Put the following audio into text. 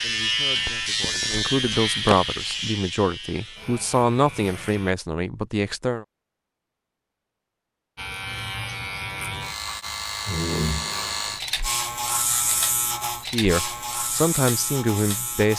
When we heard the categories, we included those brothers, the majority, who saw nothing in Freemasonry but the external. Here, sometimes seem to have been based